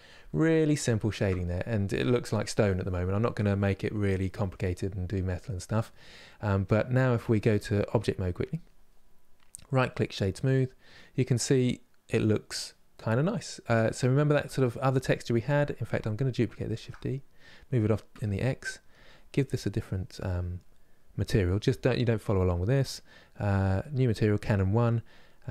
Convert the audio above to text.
Really simple shading there, and it looks like stone at the moment. I'm not going to make it really complicated and do metal and stuff. But now if we go to object mode quickly, right click shade smooth, you can see it looks kind of nice. So remember that sort of other texture we had? In fact, I'm going to duplicate this, Shift D, move it off in the X, give this a different material. Just you don't follow along with this. New material, Canon 1.